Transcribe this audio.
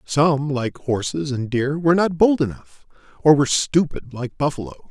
Some, like horses and deer, were not bold enough, or were stupid like buffalo.